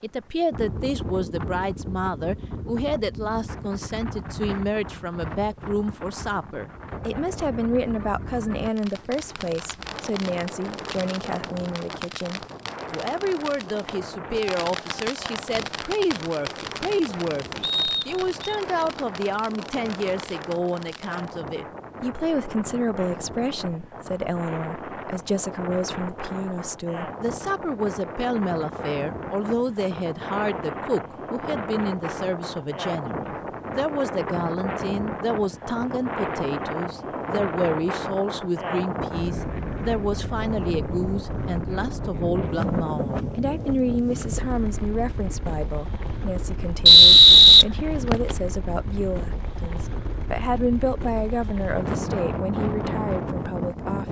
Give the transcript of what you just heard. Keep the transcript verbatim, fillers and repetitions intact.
It appeared that this was the bride's mother, who had at last consented to emerge from a back room for supper. "It must have been written about Cousin Ann in the first place," said Nancy, joining Kathleen in the kitchen. To every word of his superior officers he said praiseworthy, praiseworthy. He was turned out of the army ten years ago on account of it. "You play with considerable expression," said Eleanor, as Jessica rose from the piano stool. The supper was a pell-mell affair, although they had hired the cook, who had been in the service of a general. There was the galantine, there was tongue and potatoes, there were rissoles with green peas, there was finally a goose, and last of all blancmange. "And I've been reading Missus Harmon's new reference Bible," Nancy continued, "and here is what it says about Beulah. It had been built by a governor of the state when he retired from public office.